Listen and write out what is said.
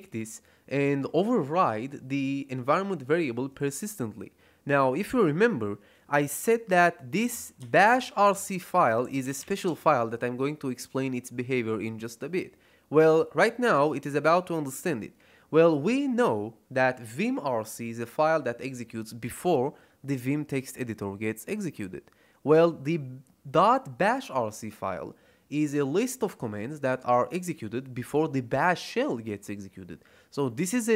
this and override the environment variable persistently. Now, if you remember, I said that this bash.rc file is a special file that I'm going to explain its behavior in just a bit. Well, right now it is about to understand it. Well, we know that vim.rc is a file that executes before the Vim text editor gets executed. Well, the .bash.rc file is a list of commands that are executed before the bash shell gets executed. So this is a